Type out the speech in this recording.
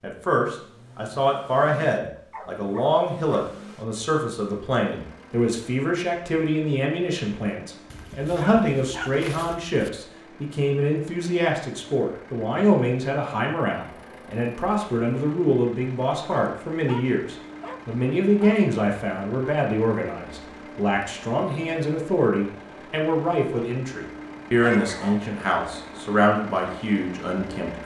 At first, I saw it far ahead, like a long hillock on the surface of the plain. There was feverish activity in the ammunition plants, and the hunting of stray Han ships became an enthusiastic sport. The Wyomings had a high morale and had prospered under the rule of Big Boss Hart for many years. But many of the gangs I found were badly organized, lacked strong hands and authority, and were rife with intrigue. Here in this ancient house, surrounded by huge, unkempt